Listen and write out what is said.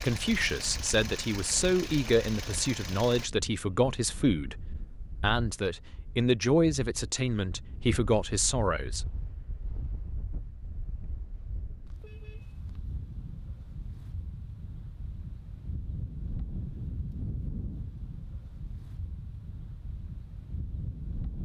Confucius said that he was so eager in the pursuit of knowledge that he forgot his food, and that in the joys of its attainment he forgot his sorrows.